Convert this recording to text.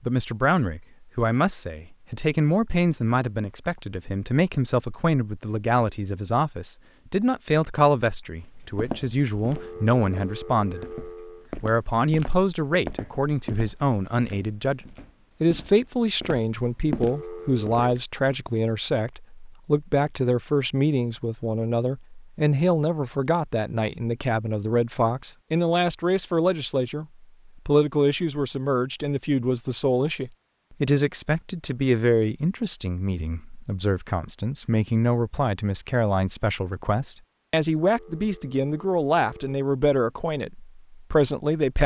But Mr Brownrigg, who, I must say, had taken more pains than might have been expected of him to make himself acquainted with the legalities of his office, did not fail to call a vestry, to which, as usual, no one had responded. Whereupon he imposed a rate according to his own unaided judgment. It is fatefully strange when people, whose lives tragically intersect, look back to their first meetings with one another, and Hale never forgot that night in the cabin of the Red Fox. In the last race for legislature, political issues were submerged, and the feud was the sole issue. "It is expected to be a very interesting meeting," observed Constance, making no reply to Miss Caroline's special request. As he whacked the beast again, the girl laughed, and they were better acquainted. Presently they